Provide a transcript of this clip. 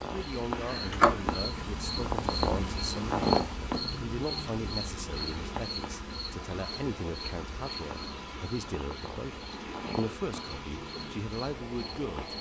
Maybe on the other work, he had spoken to Francis so little, that he did not find it necessary in his ethics to tell her anything of Count Pateroff or his dinner at the Quaker. In the first copy she had allowed the word "good"